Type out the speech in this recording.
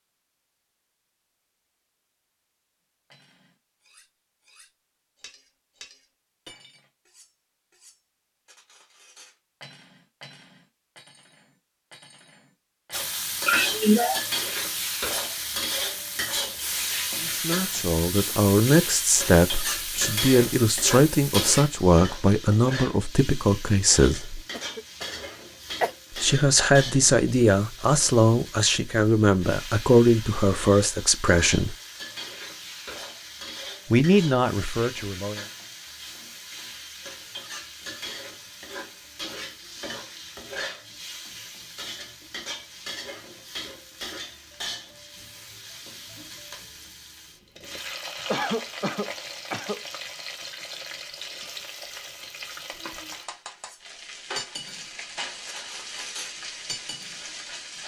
It's natural that our next step should be an illustrating of such work by a number of typical cases. She has had this idea as long as she can remember, according to her first expression. We need not refer to remote.